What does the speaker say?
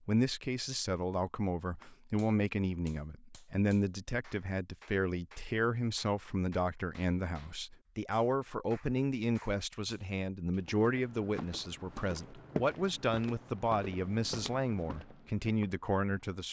When this case is settled, I'll come over and we'll make an evening of it." And then the detective had to fairly tear himself from the doctor and the house. The hour for opening the inquest was at hand, and the majority of the witnesses were present. "What was done with the body of Mrs. Langmore?" continued the coroner to the